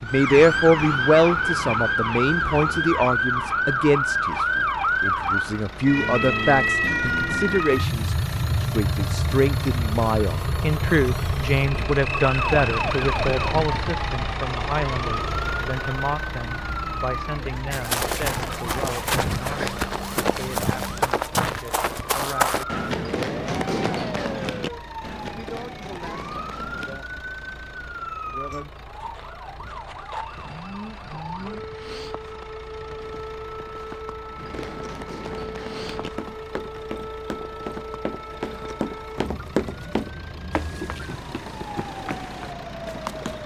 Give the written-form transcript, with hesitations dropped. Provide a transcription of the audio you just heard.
It may therefore be well to sum up the main points of the arguments against history, introducing a few other facts and considerations which greatly strengthen my argument. In truth, James would have done better to withhold all assistance from the Highlanders than to mock them by sending them instead of the wealth and knowledge they would have